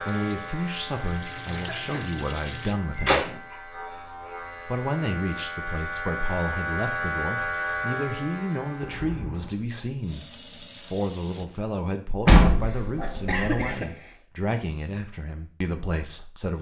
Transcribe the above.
When we have finished supper, I will show you what I have done with him." But when they reached the place where Paul had left the dwarf, neither he nor the tree was to be seen, for the little fellow had pulled it up by the roots and run away, dragging it after him. "See the place," said